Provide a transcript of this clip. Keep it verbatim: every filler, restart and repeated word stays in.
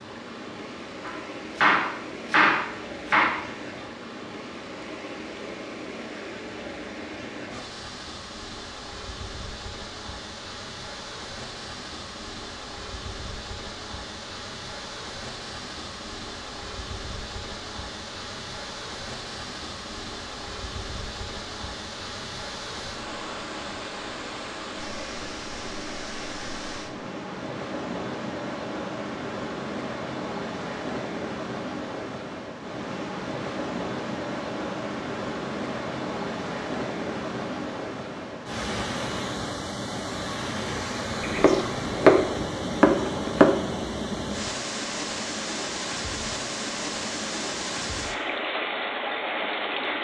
(no speech)